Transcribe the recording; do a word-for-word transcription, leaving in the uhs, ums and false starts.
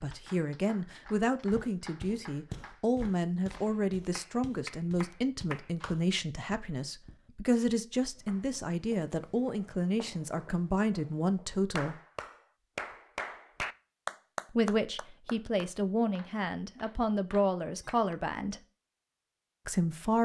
But here again, without looking to beauty, all men have already the strongest and most intimate inclination to happiness, because it is just in this idea that all inclinations are combined in one total. With which he placed a warning hand upon the brawler's collar band. Him far